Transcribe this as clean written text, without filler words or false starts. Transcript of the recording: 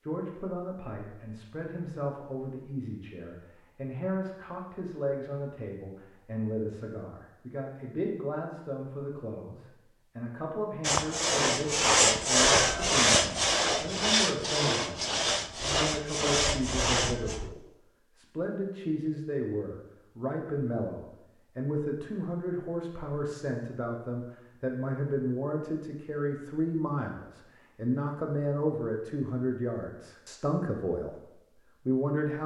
George put on the pipe and spread himself over the easy chair, and Harris cocked his legs on the table and lit a cigar. We got a big Gladstone for the clothes, and a couple of hampers for the biscuits, and a number of things, and a couple of cheeses from Liverpool. Splendid cheeses they were, ripe and mellow, and with a 200 horsepower scent about them that might have been warranted to carry 3 miles and knock a man over at 200 yards. Stunk of oil. We wondered how